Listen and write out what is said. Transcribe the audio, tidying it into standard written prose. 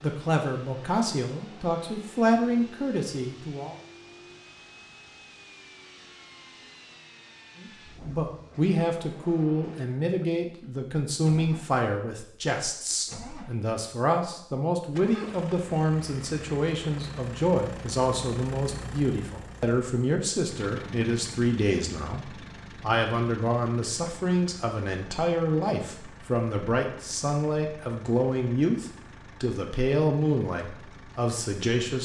The clever Boccaccio talks with flattering courtesy to all. But we have to cool and mitigate the consuming fire with jests, and thus for us, the most witty of the forms and situations of joy is also the most beautiful. Letter from your sister, it is 3 days now. I have undergone the sufferings of an entire life, from the bright sunlight of glowing youth to the pale moonlight of sagacious